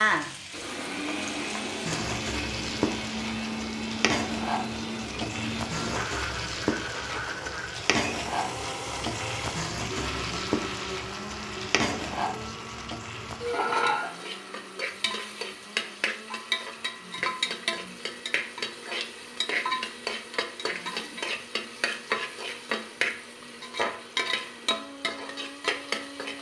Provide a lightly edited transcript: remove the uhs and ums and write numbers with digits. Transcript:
(no speech)